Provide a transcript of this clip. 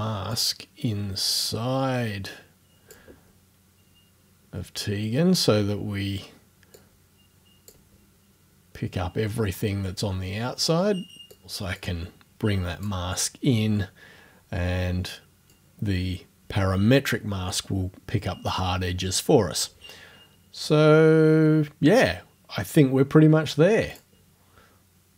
mask inside of Tegan so that we pick up everything that's on the outside. So I can bring that mask in and the parametric mask will pick up the hard edges for us. So yeah, I think we're pretty much there.